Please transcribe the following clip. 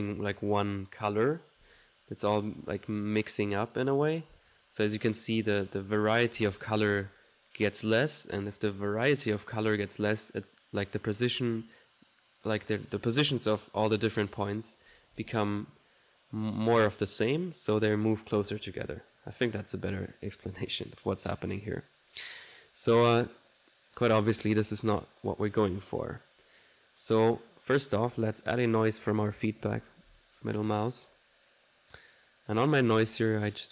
like one color. It's all like mixing up in a way. So as you can see, the variety of color gets less, and if the variety of color gets less, it, like the position, like the positions of all the different points become more of the same, so they move closer together. I think that's a better explanation of what's happening here. So quite obviously this is not what we're going for. So first off, let's add a noise from our feedback middle mouse. And on my noise here, I just